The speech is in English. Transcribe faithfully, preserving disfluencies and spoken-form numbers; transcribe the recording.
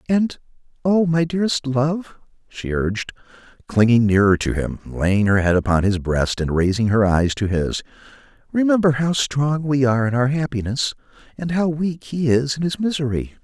And, oh, my dearest love, she urged, clinging nearer to him, laying her head upon his breast and raising her eyes to his. Remember how strong we are in our happiness, and how weak he is in his misery.